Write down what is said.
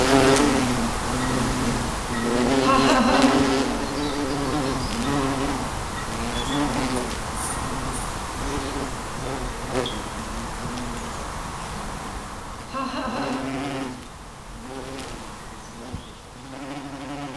(no speech)